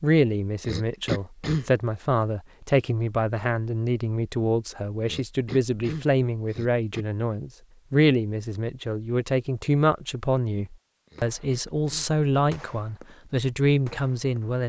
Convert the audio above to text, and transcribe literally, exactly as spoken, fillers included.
"Really, Missus Mitchell," said my father, taking me by the hand and leading me towards her, where she stood visibly flaming with rage and annoyance, "really, Missus Mitchell, you are taking too much upon you. It is all so like one, that a dream comes in well